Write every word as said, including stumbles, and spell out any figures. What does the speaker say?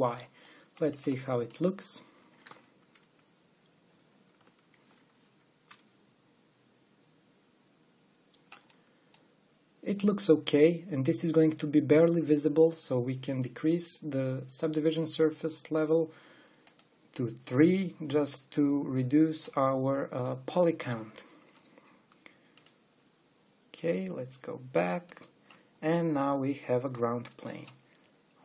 Y. Let's see how it looks. It looks okay, and this is going to be barely visible, so we can decrease the subdivision surface level to three just to reduce our uh, poly count. Okay, let's go back, and now we have a ground plane.